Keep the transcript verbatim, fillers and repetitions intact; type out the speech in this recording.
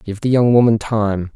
Give the young woman time.